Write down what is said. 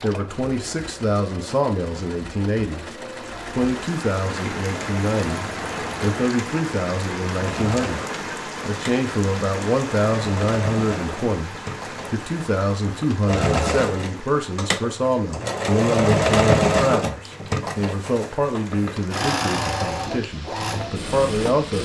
There were 26,000 sawmills in 1880, 22,000 in 1890, and 33,000 in 1900. A change from about 1,920 to 2,270 persons per sawmill in the number of commercial travelers. They were felt partly due to the decrease in competition, but partly also